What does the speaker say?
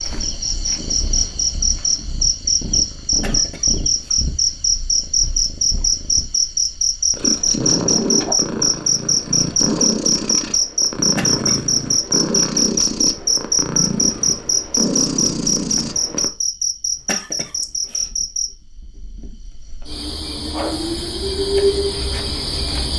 (no speech)